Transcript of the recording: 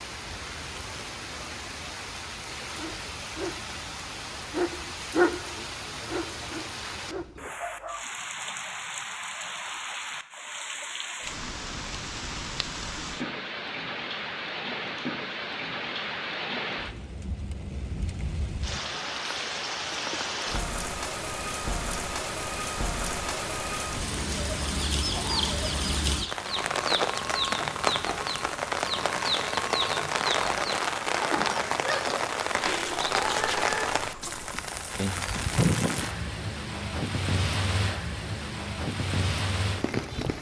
(no speech)